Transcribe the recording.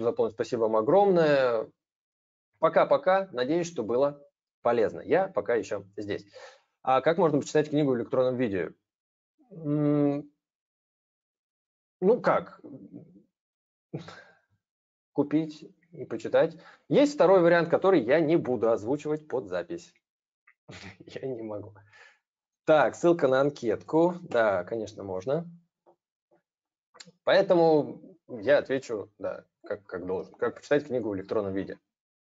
запомнить. Спасибо вам огромное. Пока-пока. Надеюсь, что было полезно. Я пока еще здесь. А как можно почитать книгу в электронном виде? Ну как? Купить и почитать. Есть второй вариант, который я не буду озвучивать под запись. Я не могу. Так, ссылка на анкетку. Да, конечно, можно. Поэтому я отвечу, да, как должен. Как почитать книгу в электронном виде.